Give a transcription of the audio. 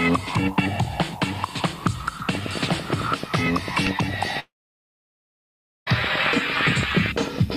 (no speech)